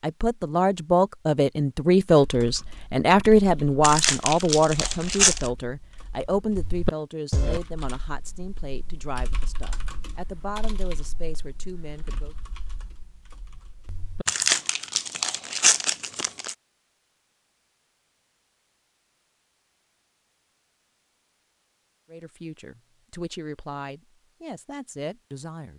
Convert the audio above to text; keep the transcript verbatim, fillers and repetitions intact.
I put the large bulk of it in three filters, and after it had been washed and all the water had come through the filter, I opened the three filters and laid them on a hot steam plate to dry with the stuff. At the bottom there was a space where two men could go. Greater future, to which he replied, "Yes, that's it." Desired.